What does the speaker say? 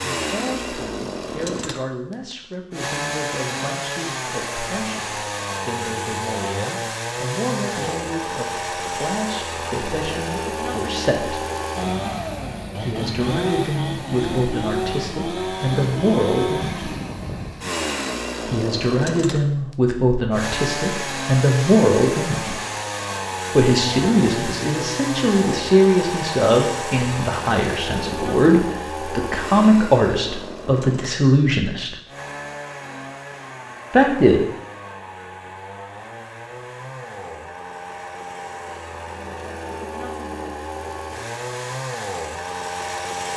Characters are less representative of Munch's oppression than David Moyer, and more representative of class, profession, or sect. He has derived with both an artistic and a moral bent. But his seriousness is essentially the seriousness of, in the higher sense of the word, the comic artist of the disillusionist. Fact is,